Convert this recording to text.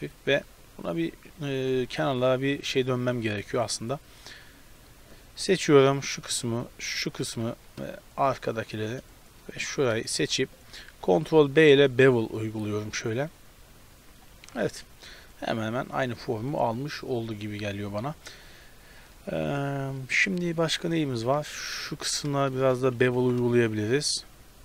ve buna bir kenarlara bir şey dönmem gerekiyor aslında. Seçiyorum şu kısmı ve arkadakileri ve şurayı seçip Ctrl B ile bevel uyguluyorum şöyle. Evet. Hemen aynı formu almış oldu gibi geliyor bana. Şimdi başka neyimiz var? Şu kısımlara biraz da bevel uygulayabiliriz.